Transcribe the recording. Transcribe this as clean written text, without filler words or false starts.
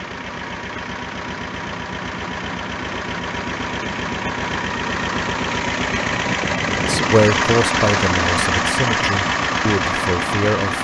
Were forced by the laws of its symmetry, would, for fear of